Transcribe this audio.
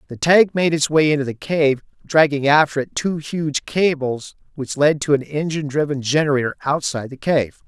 The tank made its way into the cave, dragging after it 2 huge cables, which led to an engine-driven generator outside the cave.